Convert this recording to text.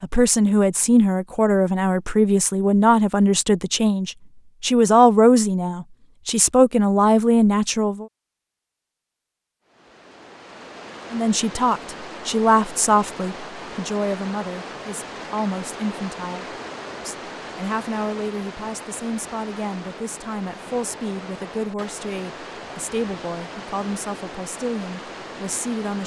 A person who had seen her a quarter of an hour previously would not have understood the change. She was all rosy now. She spoke in a lively and natural voice. And then she talked. She laughed softly. The joy of a mother is almost infantile. And half an hour later he passed the same spot again, but this time at full speed with a good horse to aid. A stable boy, who called himself a postilion, was seated on the